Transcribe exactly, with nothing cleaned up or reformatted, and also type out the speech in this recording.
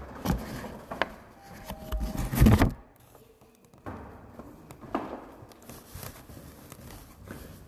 (no speech)